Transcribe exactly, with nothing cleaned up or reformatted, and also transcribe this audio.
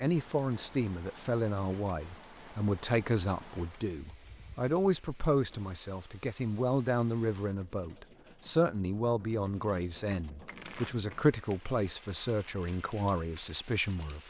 Any foreign steamer that fell in our way and would take us up would do. I'd always proposed to myself to get him well down the river in a boat, certainly well beyond Gravesend, which was a critical place for search or inquiry if suspicion were afoot.